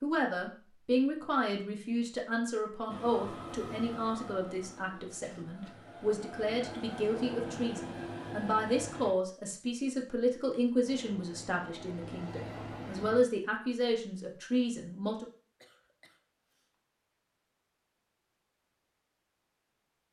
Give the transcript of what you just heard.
Whoever, being required, refused to answer upon oath to any article of this Act of Settlement was declared to be guilty of treason, and by this clause a species of political inquisition was established in the kingdom, as well as the accusations of treason